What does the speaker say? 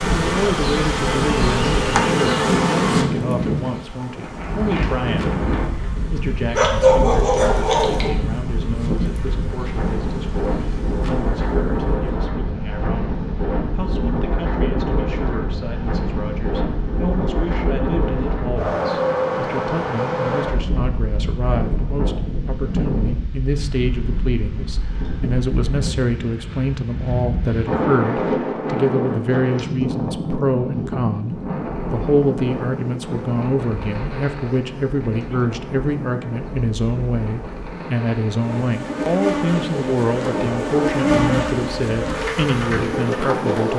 Get off at once, won't you? Only Brian. Mr. Jackson's fingers started around his nose at this portion of his discourse. Moments occurred to him speaking ironically. How sweet the country is, to be sure, sighed Mrs. Rogers. I almost wish I lived in it always. Mr. Putnam and Mr. Snodgrass arrived most opportunely in this stage of the pleadings, and as it was necessary to explain to them all that had occurred, together with the various reasons pro and con, the whole of the arguments were gone over again, after which everybody urged every argument in his own way and at his own length. All things in the world that the unfortunate man could have said, any would have been preferable to